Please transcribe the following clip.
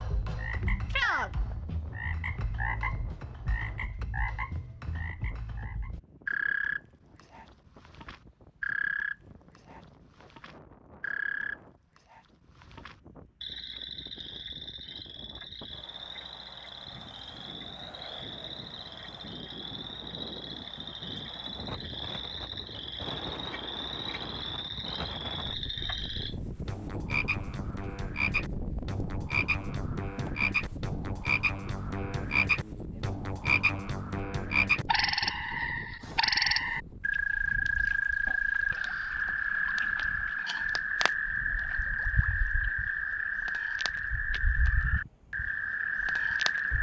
Frog.